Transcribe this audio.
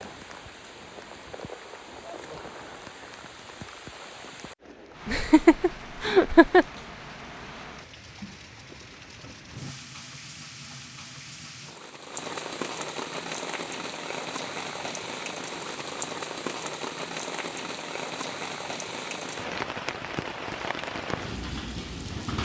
(no speech)